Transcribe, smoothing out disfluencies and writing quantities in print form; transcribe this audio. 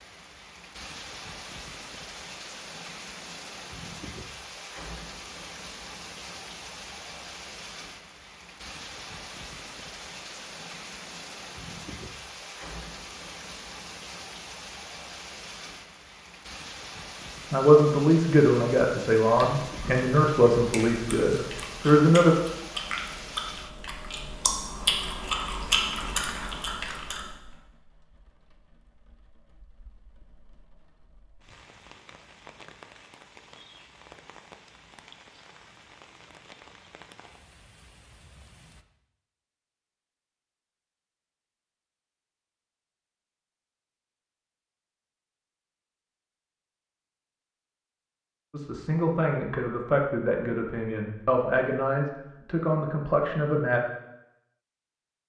I wasn't the least good when I got to Ceylon, and the nurse wasn't the least good. There was another... It was the single thing that could have affected that good opinion. Self-agonized, took on the complexion of a gnat,